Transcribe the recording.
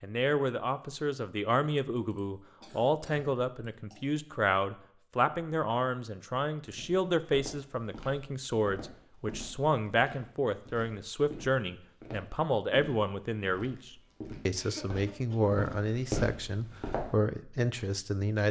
and there were the officers of the army of Oogaboo, all tangled up in a confused crowd, flapping their arms and trying to shield their faces from the clanking swords, which swung back and forth during the swift journey and pummeled everyone within their reach. Basis of making war on any section or interest in the United